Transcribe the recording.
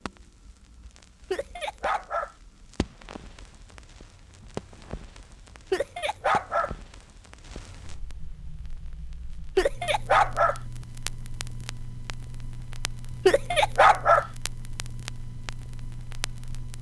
(no speech)